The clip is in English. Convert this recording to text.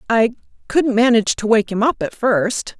I couldn't manage to wake him up at first.